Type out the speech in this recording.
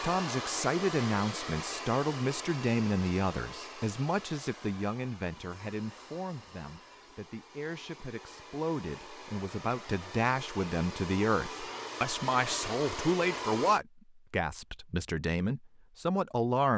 Tom's excited announcement startled Mr. Damon and the others, as much as if the young inventor had informed them that the airship had exploded and was about to dash with them to the Earth. "Bless my soul, too late for what?" gasped Mr. Damon, somewhat alarmed